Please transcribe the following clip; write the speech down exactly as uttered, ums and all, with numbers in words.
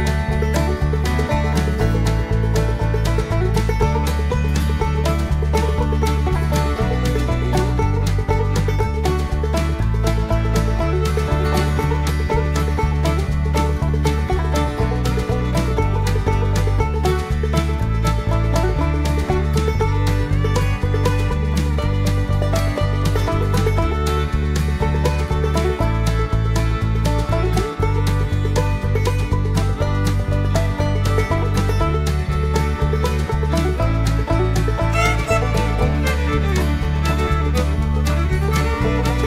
(no speech)